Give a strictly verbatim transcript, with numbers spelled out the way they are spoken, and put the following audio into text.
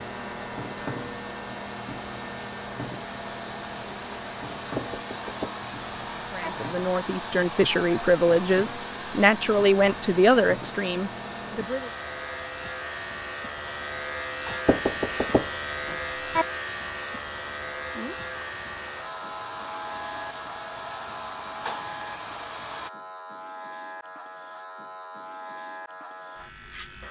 The northeastern fishery privileges naturally went to the other extreme. The British